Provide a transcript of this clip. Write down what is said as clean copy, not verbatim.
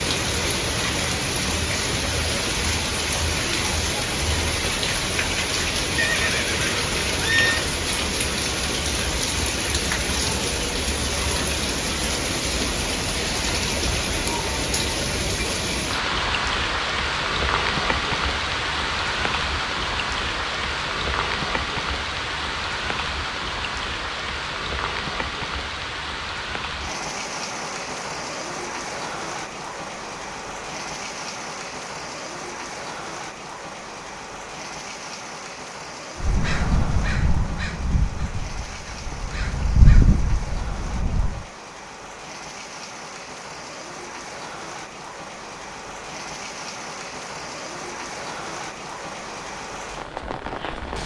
(no speech)